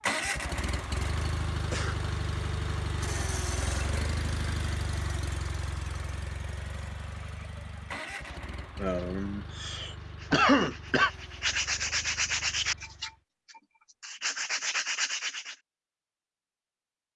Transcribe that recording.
(no speech)